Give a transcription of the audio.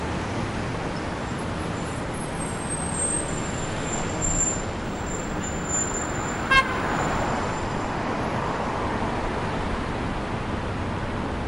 (no speech)